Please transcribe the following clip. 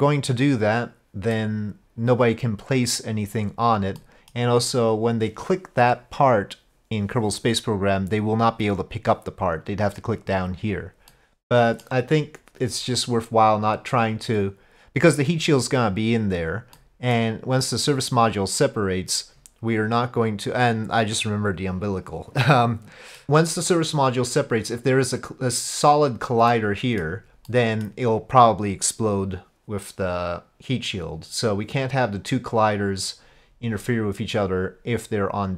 going to do that, then nobody can place anything on it. And also, when they click that part in Kerbal Space Program, they will not be able to pick up the part. They'd have to click down here. But I think it's just worthwhile not trying to, because the heat shield's gonna be in there, and once the service module separates, we are not going to, and I just remembered the umbilical. Once the service module separates, if there is a solid collider here, then it'll probably explode with the heat shield. So we can't have the two colliders interfere with each other if they're on